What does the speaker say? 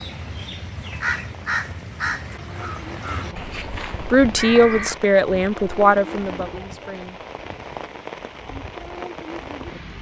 Brewed tea over the spirit lamp with water from the bubbling spring.